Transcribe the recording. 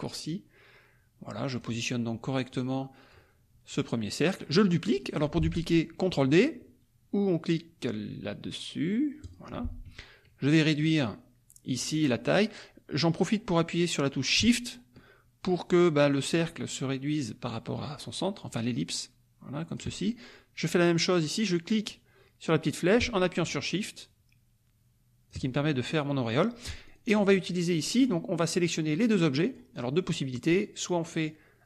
raccourci. Voilà, je positionne donc correctement ce premier cercle. Je le duplique. Alors pour dupliquer, CTRL D, ou on clique là-dessus. Voilà. Je vais réduire ici la taille. J'en profite pour appuyer sur la touche Shift pour que le cercle se réduise par rapport à son centre, enfin l'ellipse. Voilà, comme ceci. Je fais la même chose ici. Je clique sur la petite flèche en appuyant sur Shift, ce qui me permet de faire mon auréole. Et on va utiliser ici, donc on va sélectionner les deux objets. Alors deux possibilités, soit on fait